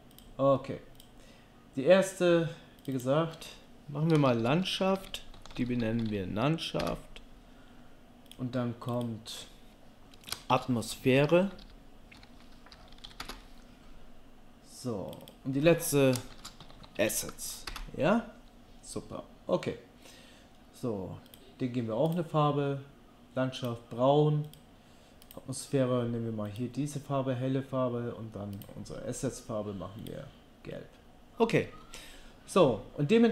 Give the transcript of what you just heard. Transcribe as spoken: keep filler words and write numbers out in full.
Okay. Die erste, wie gesagt, machen wir mal Landschaft. Die benennen wir Landschaft. Und dann kommt Atmosphäre. So. Und die letzte Assets. Ja? Super. Okay. So. Den geben wir auch eine Farbe. Landschaft braun. Atmosphäre nehmen wir mal hier diese Farbe, helle Farbe, und dann unsere Assets Farbe machen wir gelb. Okay. So. Und dementsprechend